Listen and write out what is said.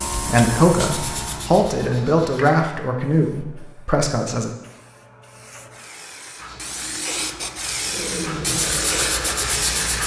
And Hoka halted and built a raft or canoe, Prescott says it.